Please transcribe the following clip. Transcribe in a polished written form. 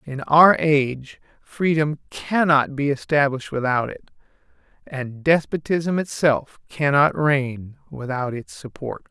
In our age, freedom cannot be established without it, and despotism itself cannot reign without its support.